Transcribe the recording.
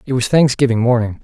It was Thanksgiving morning.